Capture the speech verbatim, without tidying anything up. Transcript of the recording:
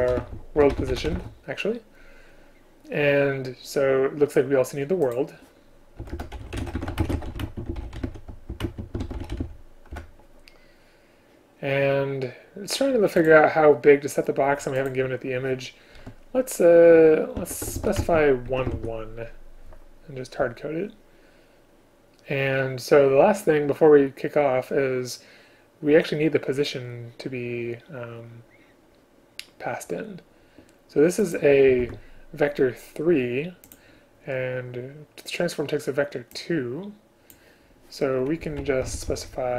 our world position, actually. And so it looks like we also need the world. And it's trying to figure out how big to set the box, and we haven't given it the image. Let's uh, let's specify one one and just hard code it. And so the last thing before we kick off is we actually need the position to be um, passed in. So this is a vector three, and transform takes a vector two. So we can just specify